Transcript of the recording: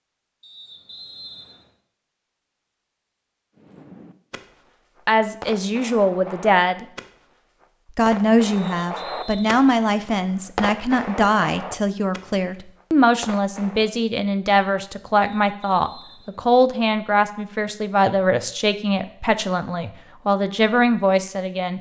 As is usual with the dead. God knows you have, but now my life ends, and I cannot die till you are cleared. Motionless and busied in endeavors to collect my thought, the cold hand grasped me fiercely by the wrist, shaking it petulantly, while the gibbering voice said again,